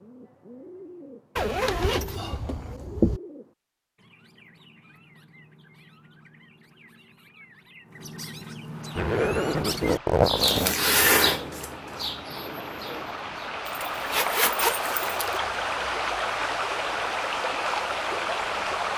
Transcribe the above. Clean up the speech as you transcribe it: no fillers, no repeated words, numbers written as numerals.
(no speech)